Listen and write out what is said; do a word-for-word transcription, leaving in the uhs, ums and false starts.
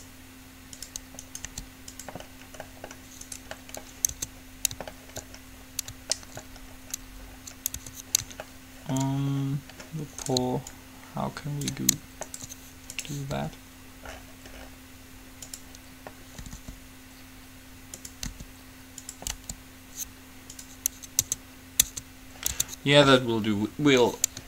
Um, the poll, how can we do do that? Yeah, that will do. We'll